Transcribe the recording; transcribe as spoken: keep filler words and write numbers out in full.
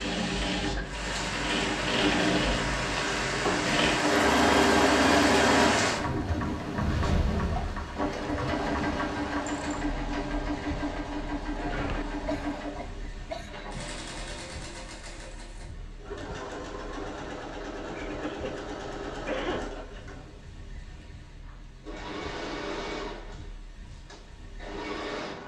(no speech)